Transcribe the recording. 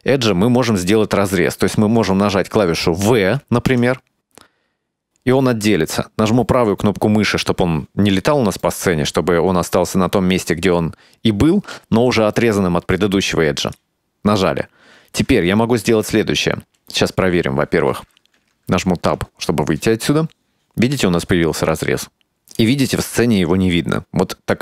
Edge мы можем сделать разрез. То есть мы можем нажать клавишу V, например, и он отделится. Нажму правую кнопку мыши, чтобы он не летал у нас по сцене, чтобы он остался на том месте, где он и был, но уже отрезанным от предыдущего Edge. Нажали. Теперь я могу сделать следующее. Сейчас проверим, во-первых. Нажму Tab, чтобы выйти отсюда. Видите, у нас появился разрез. И видите, в сцене его не видно. Вот